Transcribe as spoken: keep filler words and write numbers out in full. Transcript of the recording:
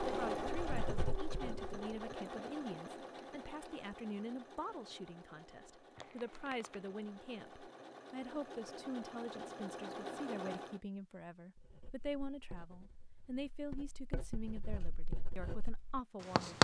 They brought up three rifles, and each man took the lead of a camp of Indians and passed the afternoon in a bottle shooting contest, with a prize for the winning camp. I had hoped those two intelligent spinsters would see their way to keeping him forever, but they want to travel, and they feel he's too consuming of their liberty. York with an awful wander